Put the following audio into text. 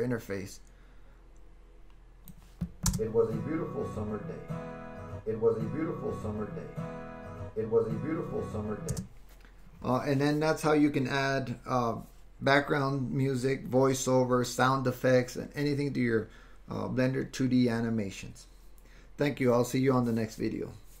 interface. It was a beautiful summer day. It was a beautiful summer day. It was a beautiful summer day. And then that's how you can add background music, voiceover, sound effects, and anything to your Blender 2D animations. Thank you. I'll see you on the next video.